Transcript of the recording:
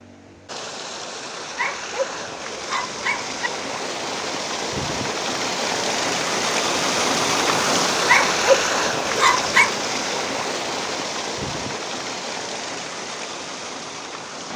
(no speech)